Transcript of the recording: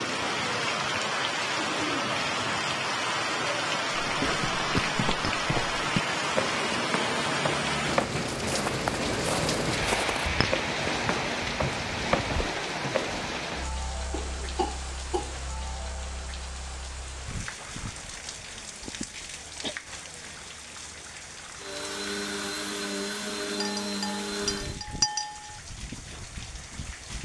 (no speech)